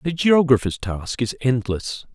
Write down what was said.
The geographer's task is endless.